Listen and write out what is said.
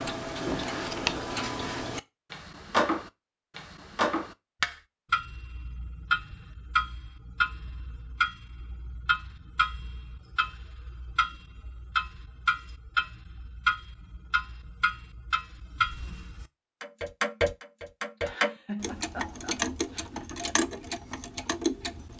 (no speech)